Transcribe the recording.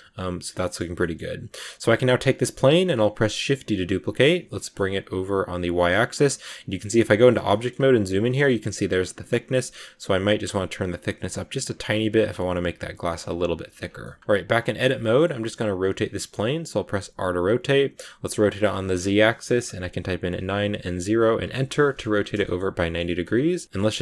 So that's looking pretty good. So I can now take this plane and I'll press Shift-D to duplicate. Let's bring it over on the Y-axis. And you can see if I go into object mode and zoom in here, you can see there's the thickness. So I might just want to turn the thickness up just a tiny bit if I want to make that glass a little bit thicker. All right, back in edit mode, I'm just going to rotate this plane. So I'll press R to rotate. Let's rotate it on the Z-axis, and I can type in 9 and 0 and enter to rotate it over by 90 degrees. And let's